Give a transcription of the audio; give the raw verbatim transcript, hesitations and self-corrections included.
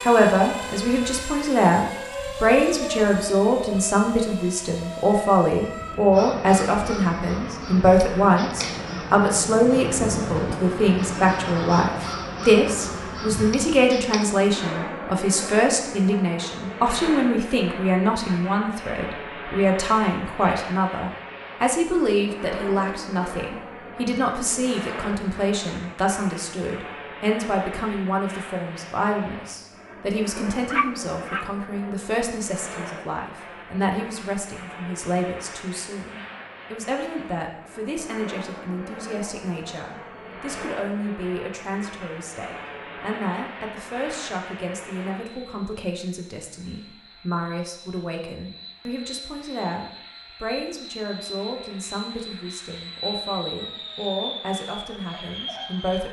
However, as we have just pointed out, brains which are absorbed in some bit of wisdom or folly, or, as it often happens, in both at once, are but slowly accessible to the things of actual life. This was the mitigated translation of his first indignation. Often when we think we are knotting one thread, we are tying quite another. As he believed that he lacked nothing, he did not perceive that contemplation, thus understood, ends by becoming one of the forms of idleness, that he was contenting himself with conquering the first necessities of life, and that he was resting from his labours too soon. It was evident that, for this energetic and enthusiastic nature, this could only be a transitory state, and that, at the first shock against the inevitable complications of destiny, Marius would awaken. We have just pointed out, brains which are absorbed in some bit of wisdom or folly, or, as it often happens, in both